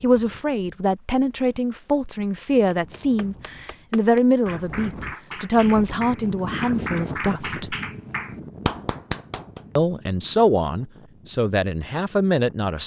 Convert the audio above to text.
He was afraid with that penetrating, faltering fear that seems, in the very middle of a beat, to turn one's heart into a handful of dust. And so on, so that in half a minute not a